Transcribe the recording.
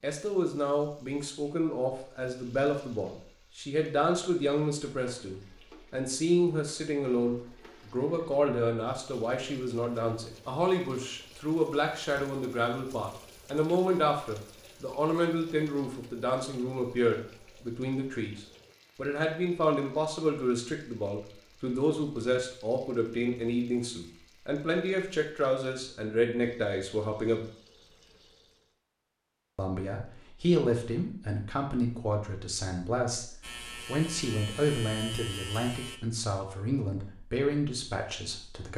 Esther was now being spoken of as the belle of the ball. She had danced with young Mr. Presto, and seeing her sitting alone, Grover called her and asked her why she was not dancing. A holly bush threw a black shadow on the gravel path, and a moment after, the ornamental tin roof of the dancing room appeared between the trees. But it had been found impossible to restrict the ball to those who possessed or could obtain an evening suit, and plenty of check trousers and red neckties were hopping up. Columbia, he left him and accompanied Quadra to San Blas, whence he went overland to the Atlantic and sailed for England, bearing dispatches to the